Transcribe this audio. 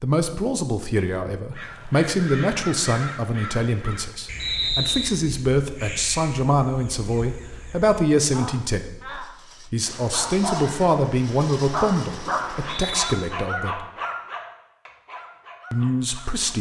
The most plausible theory, however, makes him the natural son of an Italian princess and fixes his birth at San Germano in Savoy about the year 1710. His ostensible father being one Rotondo, a tax collector of that news pristine.